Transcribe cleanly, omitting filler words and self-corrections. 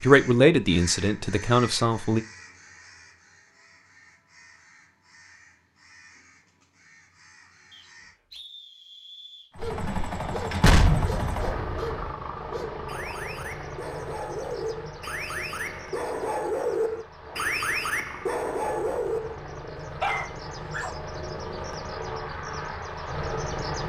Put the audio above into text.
Drake related the incident to the Count of Saint-Philippe.